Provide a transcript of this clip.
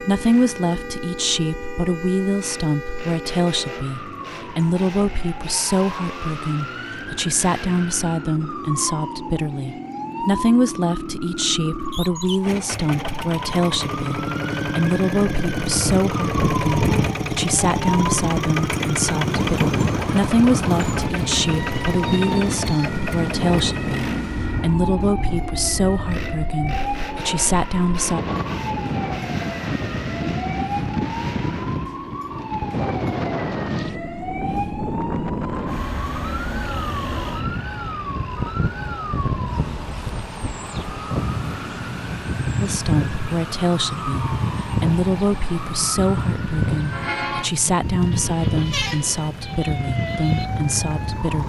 Nothing was left to eat sheep but a wee little stump where a tail should be, and little Bo Peep was so heartbroken that she sat down beside them and sobbed bitterly. Nothing was left to eat sheep but a wee little stump where a tail should be, and little Bo Peep was so heartbroken that she sat down beside them and sobbed bitterly. Nothing was left to eat sheep but a wee little stump where a tail should be, and little Bo Peep was so heartbroken that she sat down beside them. Stump where a tail should be, and little Bo Peep was so heartbroken that she sat down beside them and sobbed bitterly.